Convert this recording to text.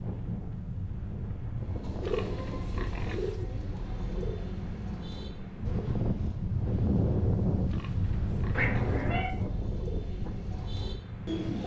(no speech)